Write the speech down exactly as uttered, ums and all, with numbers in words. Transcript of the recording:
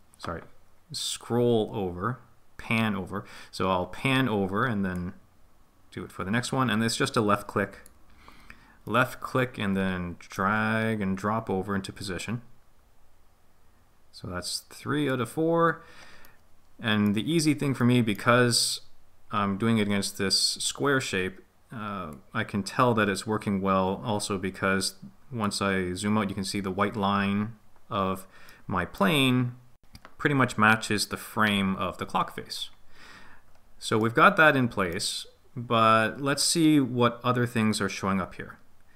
sorry, scroll over, pan over. So I'll pan over and then do it for the next one, and it's just a left click, left click, and then drag and drop over into position. So that's three out of four. And the easy thing for me, because I'm doing it against this square shape, uh, I can tell that it's working well also because once I zoom out, you can see the white line of my plane pretty much matches the frame of the clock face. So we've got that in place, but let's see what other things are showing up here.